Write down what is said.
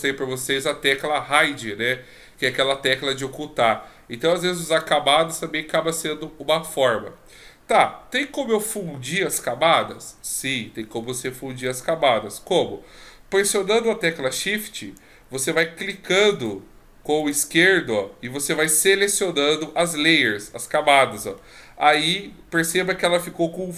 para vocês a tecla hide, né? Que é aquela tecla de ocultar. Então, às vezes, usar camadas também acaba sendo uma forma. Tá, tem como eu fundir as camadas? Sim, tem como você fundir as camadas. Como? Pressionando a tecla Shift, você vai clicando com o esquerdo, ó, e você vai selecionando as layers, as camadas. Ó. Aí, perceba que ela ficou com um